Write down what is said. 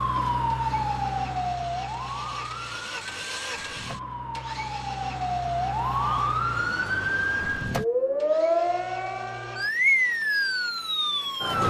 (no speech)